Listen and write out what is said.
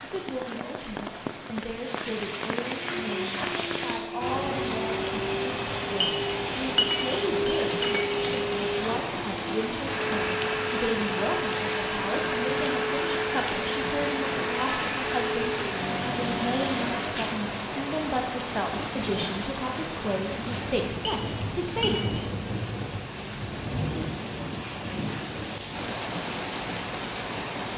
It will be opened, and there stood a great nation, by all the world and the came near what had winter snow. They walked into the house, and they had finished supper. She heard ask her husband if it was married at 7, and then but herself, the magician, took off his clothes and his face. Yes, his face.